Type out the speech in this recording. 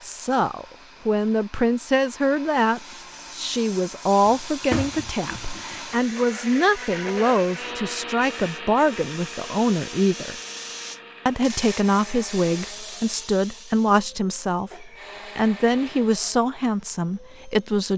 So when the princess heard that, she was all for getting the tap, and was nothing loath to strike a bargain with the owner either. The lad had taken off his wig, and stood and washed himself, and then he was so handsome it was a